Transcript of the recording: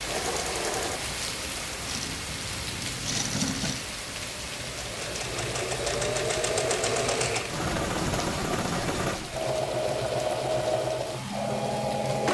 (no speech)